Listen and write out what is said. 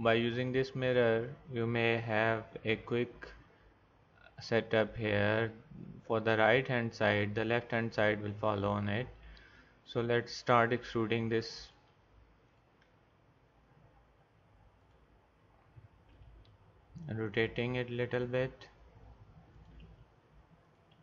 By using this mirror, you may have a quick setup here. For the right hand side, the left hand side will follow on it. So let's start extruding this. Rotating it a little bit.